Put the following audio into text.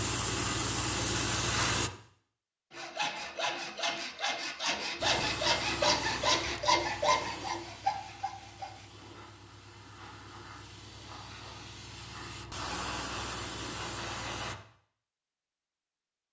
(no speech)